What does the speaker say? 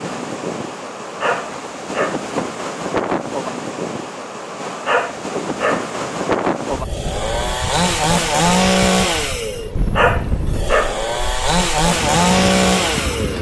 (no speech)